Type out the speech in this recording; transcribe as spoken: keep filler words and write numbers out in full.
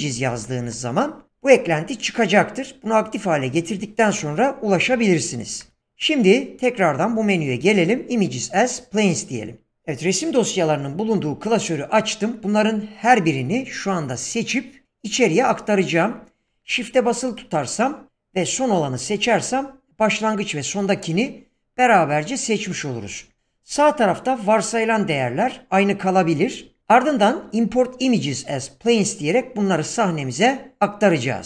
yazdığınız zaman bu eklenti çıkacaktır. Bunu aktif hale getirdikten sonra ulaşabilirsiniz. Şimdi tekrardan bu menüye gelelim. Images as Planes diyelim. Evet, resim dosyalarının bulunduğu klasörü açtım. Bunların her birini şu anda seçip içeriye aktaracağım. Shift'e basılı tutarsam ve son olanı seçersem başlangıç ve sondakini beraberce seçmiş oluruz. Sağ tarafta varsayılan değerler aynı kalabilir. Ardından Import Images as Planes diyerek bunları sahnemize aktaracağız.